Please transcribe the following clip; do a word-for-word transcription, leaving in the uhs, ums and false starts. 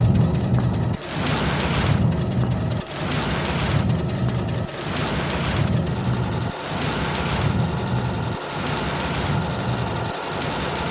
(no speech)